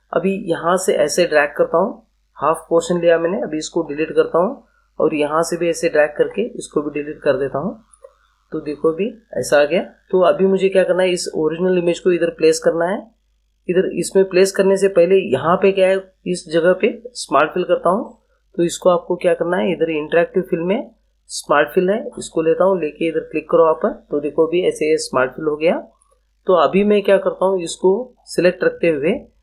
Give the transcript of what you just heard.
अभी यहाँ से ऐसे ड्रैग करता हूँ, हाफ पोर्शन लिया मैंने, अभी इसको डिलीट करता हूँ और यहाँ से भी ऐसे ड्रैग करके इसको भी डिलीट कर देता हूँ। तो देखो अभी ऐसा आ गया। तो अभी मुझे क्या करना है, इस ओरिजिनल इमेज को इधर प्लेस करना है। इधर इसमें प्लेस करने से पहले यहाँ पे क्या है, इस जगह पे स्मार्ट फिल करता हूँ। तो इसको आपको क्या करना है, इधर इंटरेक्टिव फिल में स्मार्ट फिल है, इसको लेता हूँ, लेके इधर क्लिक करो आप। तो देखो अभी ऐसे स्मार्ट फिल हो गया। तो अभी मैं क्या करता हूँ, इसको सिलेक्ट रखते हुए